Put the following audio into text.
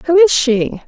Who is she?